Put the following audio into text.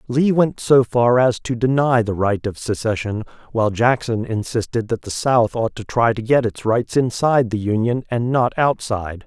Lee went so far as to deny the right of secession, while Jackson insisted that the South ought to try to get its rights inside the Union and not outside.